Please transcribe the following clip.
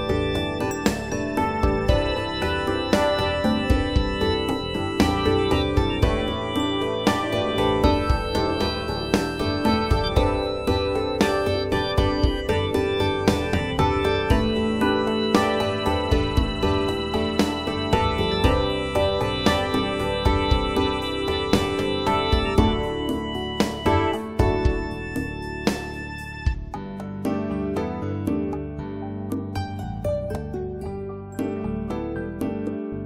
(no speech)